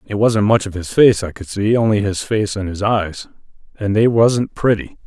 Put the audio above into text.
It wasn't much of his face I could see, only his face and his eyes, and they wasn't pretty.